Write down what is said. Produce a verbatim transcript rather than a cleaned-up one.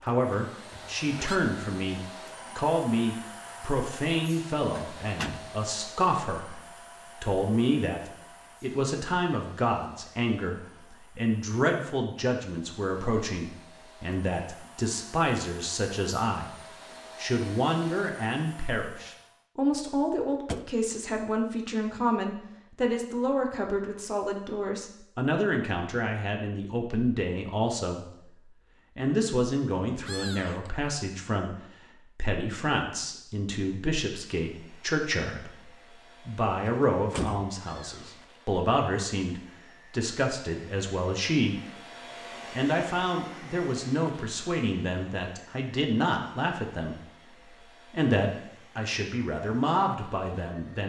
However, she turned from me, called me profane fellow and a scoffer, told me that it was a time of God's anger and dreadful judgments were approaching, and that despisers such as I should wander and perish. Almost all the old bookcases had one feature in common, that is the lower cupboard with solid doors. Another encounter I had in the open day also, and this was in going through a narrow passage from Petty France into Bishopsgate churchyard, by a row of almshouses. All about her seemed disgusted as well as she, and I found there was no persuading them that I did not laugh at them, and that I should be rather mobbed by them than